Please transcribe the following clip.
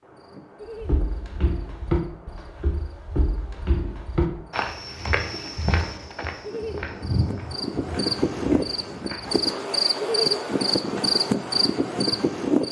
(no speech)